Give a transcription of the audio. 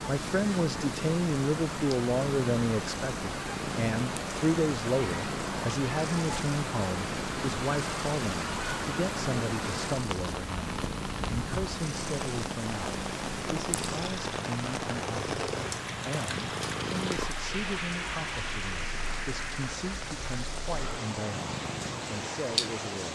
My friend was detained in Liverpool longer than he expected, and 3 days later, as he hadn't returned home, his wife called on him to get somebody to stumble over him and curse him steadily for now. This is honest and not impossible, and when he has succeeded in accomplishing this, his conceit becomes quite embarrassing, and said it was a